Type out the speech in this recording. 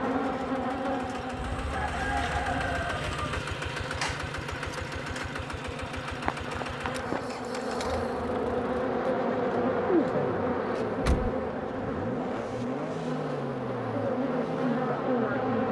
(no speech)